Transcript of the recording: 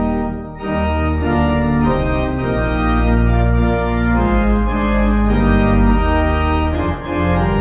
(no speech)